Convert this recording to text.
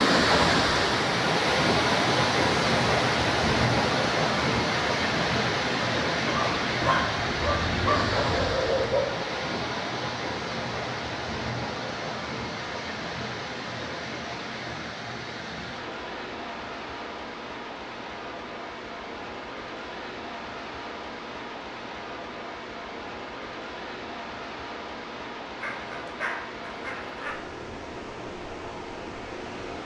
(no speech)